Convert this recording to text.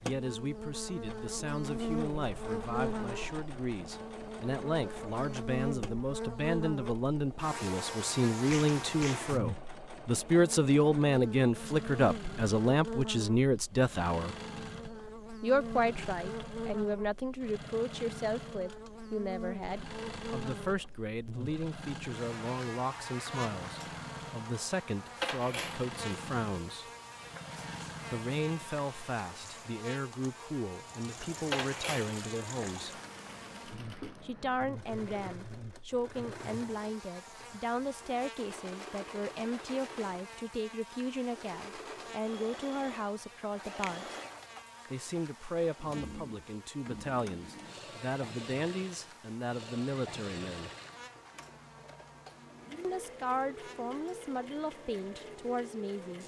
Yet as we proceeded, the sounds of human life revived by sure degrees, and at length large bands of the most abandoned of a London populace were seen reeling to and fro. The spirits of the old man again flickered up, as a lamp which is near its death hour. You are quite right, and you have nothing to reproach yourself with. You never had. Of the first grade, the leading features are long locks and smiles. Of the second, frog coats and frowns. The rain fell fast, the air grew cool, and the people were retiring to their homes. She turned and ran, choking and blinded, down the staircases that were empty of life to take refuge in a cab and go to her house across the park. They seemed to prey upon the public in two battalions, that of the dandies and that of the military men. In a scarred, formless muddle of paint towards Maisie,